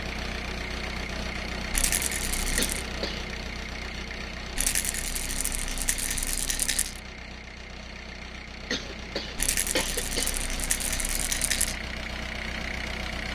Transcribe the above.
(no speech)